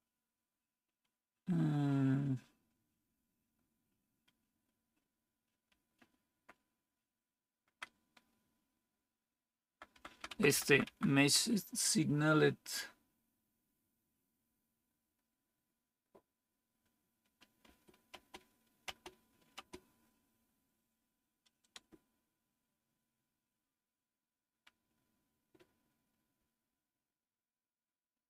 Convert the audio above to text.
Mesh Signaled.